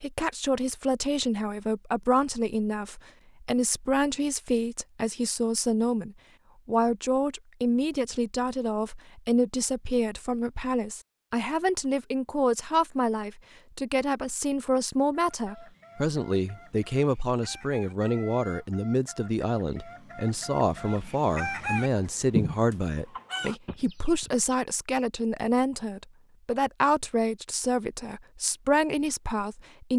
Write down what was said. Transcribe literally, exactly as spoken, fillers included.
He cut short his flirtation, however, abruptly enough, and sprang to his feet as he saw Sir Norman, while George immediately darted off and disappeared from the palace. "I haven't lived in courts half my life to get up a scene for a small matter." Presently, they came upon a spring of running water in the midst of the island, and saw from afar a man sitting hard by it. He pushed aside a skeleton and entered, but that outraged servitor sprang in his path,